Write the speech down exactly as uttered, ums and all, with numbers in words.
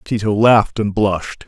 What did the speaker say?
Tito laughed and blushed.